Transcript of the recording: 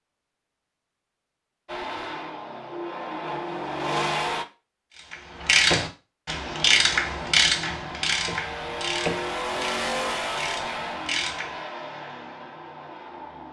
(no speech)